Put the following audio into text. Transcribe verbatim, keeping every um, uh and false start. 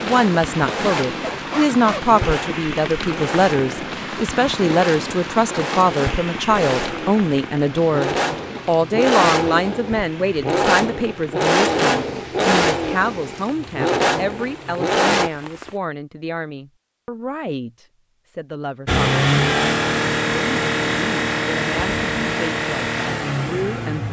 One must not quote it. It is not proper to read other people's letters, especially letters to a trusted father from a child only and adored. All day long, lines of men waited to sign the papers of enlistment. In Miss Cavell's hometown, every eligible man was sworn into the army. "Right," said the lover thoughtfully. "It is indeed that a man could be faithful like that, through and